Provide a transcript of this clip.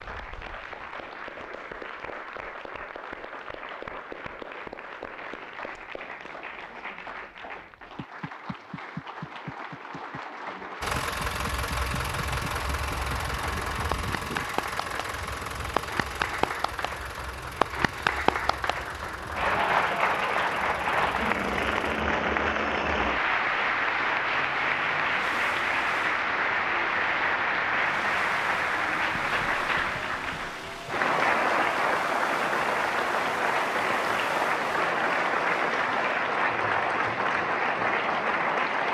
(no speech)